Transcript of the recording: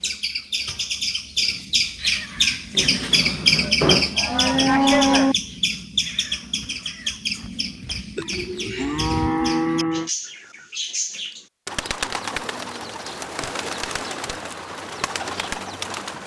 (no speech)